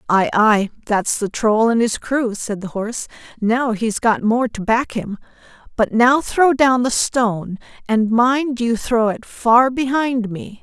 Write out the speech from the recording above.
Aye, that's the Troll and his crew, said the Horse. Now he's got more to back him. But now throw down the stone, and mind you throw it far behind me.